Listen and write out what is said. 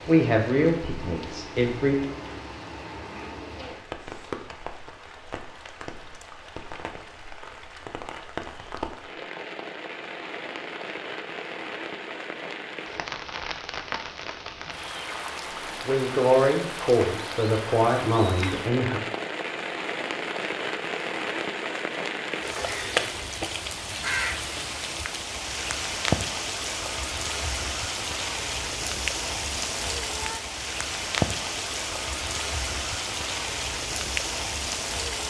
We have real picnics every when glory calls for the quiet mind and heart.